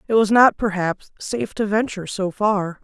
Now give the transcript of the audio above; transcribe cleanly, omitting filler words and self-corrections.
It was not, perhaps, safe to venture so far.